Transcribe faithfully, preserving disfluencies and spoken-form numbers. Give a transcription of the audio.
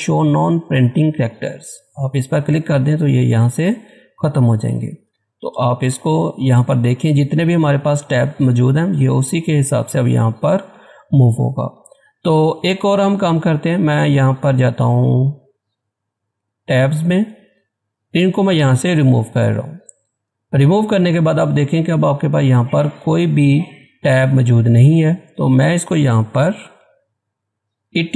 Show non printing characters, आप इस पर क्लिक कर दें तो ये यहाँ से ख़त्म हो जाएंगे। तो आप इसको यहाँ पर देखें, जितने भी हमारे पास टैब मौजूद हैं ये उसी के हिसाब से अब यहाँ पर मूव होगा। तो एक और हम काम करते हैं, मैं यहाँ पर जाता हूँ टैब्स में, इनको मैं यहाँ से रिमूव कर रहा हूँ। रिमूव करने के बाद आप देखें कि अब आपके पास यहाँ पर कोई भी टैब मौजूद नहीं है। तो मैं इसको यहाँ पर